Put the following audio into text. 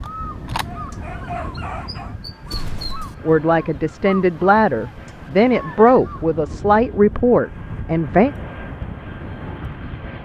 Word like a distended bladder. Then it broke with a slight report and vanished.